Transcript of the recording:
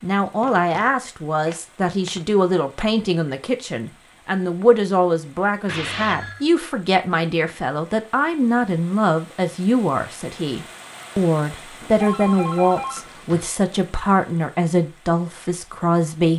Now all I asked was that he should do a little painting in the kitchen, and the wood is all as black as his hat." "You forget, my dear fellow, that I'm not in love as you are," said he. "Or better than a waltz with such a partner as Adolphus Crosbie."